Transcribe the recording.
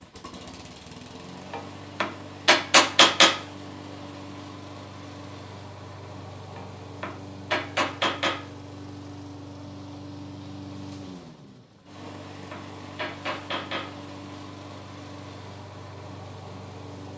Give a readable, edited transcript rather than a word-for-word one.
(no speech)